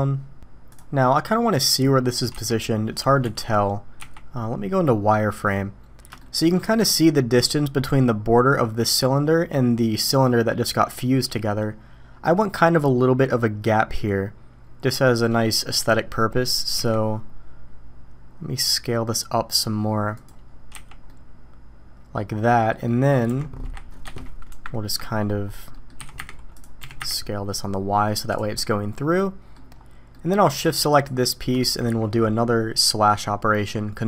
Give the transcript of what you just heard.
Now I kind of want to see where this is positioned. It's hard to tell. Let me go into wireframe. So you can kind of see the distance between the border of this cylinder and the cylinder that just got fused together. I want kind of a little bit of a gap here. This has a nice aesthetic purpose, so let me scale this up some more. Like that, and then we'll just kind of scale this on the Y so that way it's going through. And then I'll shift select this piece, and then we'll do another slash operation,